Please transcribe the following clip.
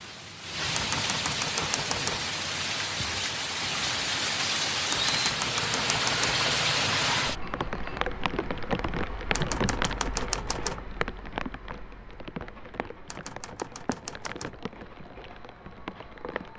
(no speech)